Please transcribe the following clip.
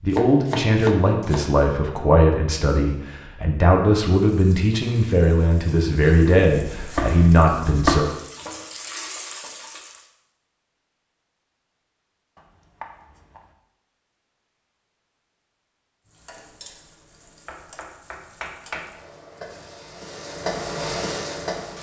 The old enchanter liked this life of quiet and study, and doubtless would have been teaching in Fairyland to this very day, had he not been so.